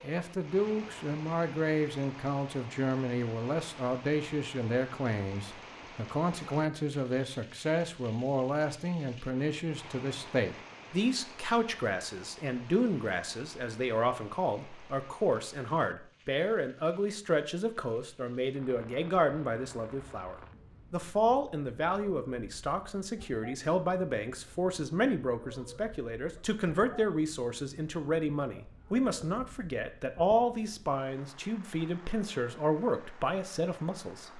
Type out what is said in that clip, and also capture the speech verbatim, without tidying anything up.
After Dukes and Margraves and Counts of Germany were less audacious in their claims, the consequences of their success were more lasting and pernicious to the state. These couch grasses, and dune grasses, as they are often called, are coarse and hard. Bare and ugly stretches of coast are made into a gay garden by this lovely flower. The fall in the value of many stocks and securities held by the banks forces many brokers and speculators to convert their resources into ready money. We must not forget that all these spines, tube feet, and pincers are worked by a set of muscles.